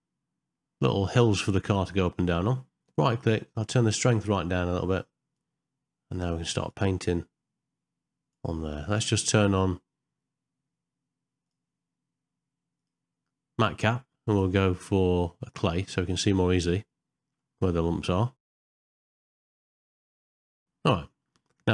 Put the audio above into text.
little hills for the car to go up and down on. Right click, I'll turn the strength right down a little bit. And now we can start painting on there. Let's just turn on matte cap and we'll go for a clay so we can see more easily where the lumps are. Alright, now